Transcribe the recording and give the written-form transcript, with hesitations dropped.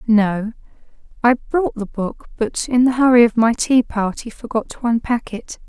No. I brought the book, but in the hurry of my tea party forgot to unpack it.